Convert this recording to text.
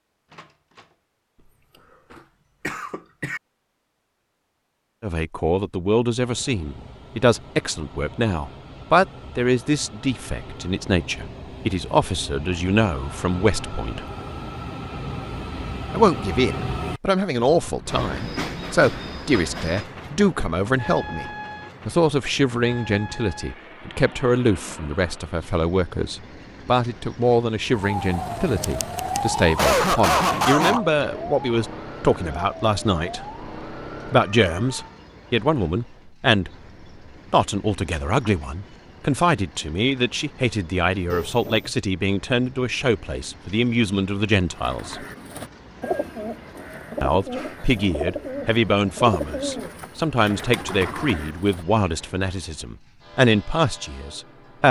Survey Corps that the world has ever seen. It does excellent work now, but there is this defect in its nature. It is officered, as you know, from West Point. I won't give in, but I'm having an awful time. So, dearest Claire, do come over and help me. A sort of shivering gentility had kept her aloof from the rest of her fellow workers, but it took more than a shivering gentility to stave off upon her. You remember what we was talking about last night? About germs? Yet one woman, and not an altogether ugly one, confided to me that she hated the idea of Salt Lake City being turned into a showplace for the amusement of the Gentiles. Mouthed, pig-eared, heavy-boned farmers sometimes take to their creed with wildest fanaticism, and in past years